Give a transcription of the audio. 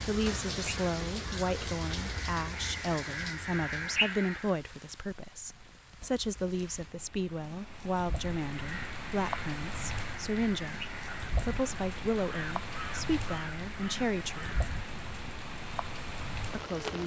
The leaves of the sloe, whitethorn, ash, elder, and some others have been employed for this purpose, such as the leaves of the speedwell, wild germander, black currants, syringa, purple-spiked willow herb, sweetbriar, and cherry tree. A closely